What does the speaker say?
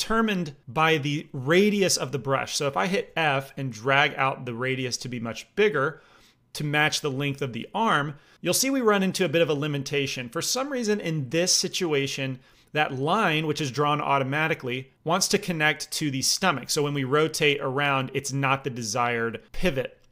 determined by the radius of the brush. So if I hit F and drag out the radius to be much bigger to match the length of the arm, you'll see we run into a bit of a limitation. For some reason in this situation, that line, which is drawn automatically, wants to connect to the stomach. So when we rotate around, it's not the desired pivot.